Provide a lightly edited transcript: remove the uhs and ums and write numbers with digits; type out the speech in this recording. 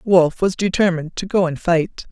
Wolf was determined to go and fight.